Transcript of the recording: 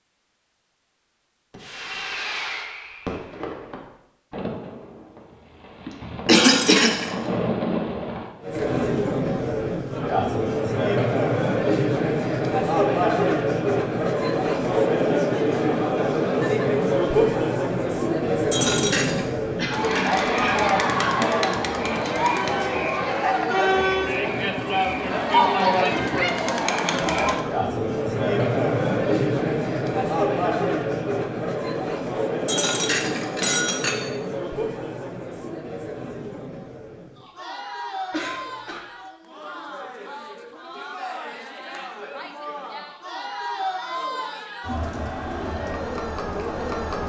(no speech)